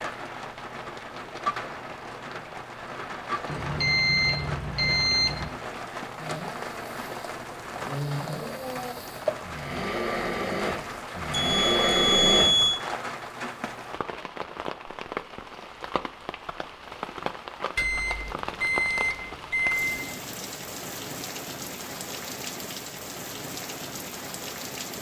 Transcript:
(no speech)